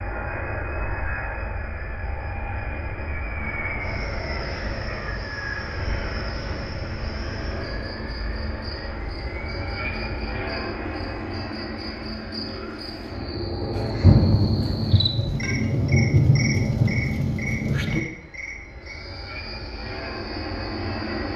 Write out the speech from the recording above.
(no speech)